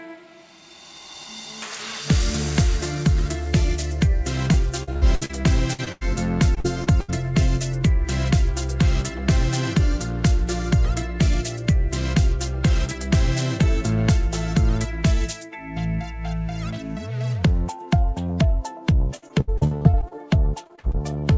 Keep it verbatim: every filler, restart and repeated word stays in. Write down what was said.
(no speech)